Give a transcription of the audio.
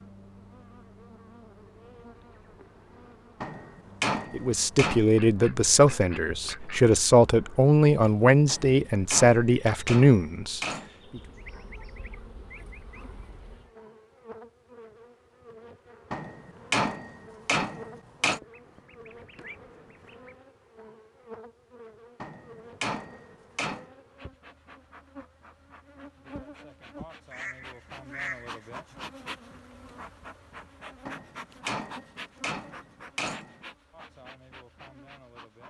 It was stipulated that the Southenders should assault it only on Wednesday and Saturday afternoons.